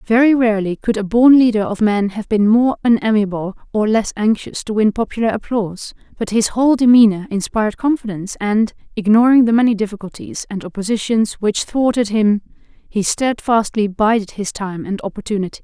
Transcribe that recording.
Very rarely could a born leader of men have been more unamiable or less anxious to win popular applause, but his whole demeanour inspired confidence and, ignoring the many difficulties and oppositions which thwarted him, he steadfastly bided his time and opportunity.